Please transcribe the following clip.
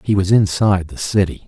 He was inside the city.